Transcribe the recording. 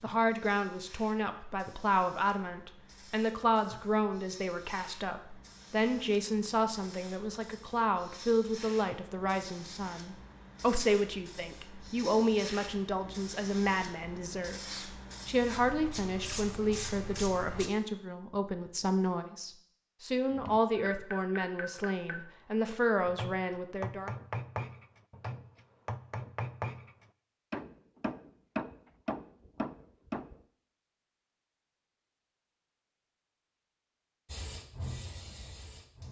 The hard ground was torn up by the plow of adamant, and the clods groaned as they were cast up. Then Jason saw something that was like a cloud filled with the light of the rising sun. "Oh, say what you think. You owe me as much indulgence as a madman deserves." She had hardly finished when Philippe heard the door of the anteroom open with some noise. Soon all the Earthborn men were slain, and the furrows ran with their dark